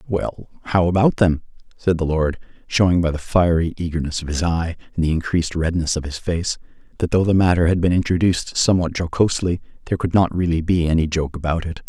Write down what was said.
"Well, how about them?" said the Lord, showing by the fiery eagerness of his eye and the increased redness of his face, that though the matter had been introduced somewhat jocosely, there could not really be any joke about it.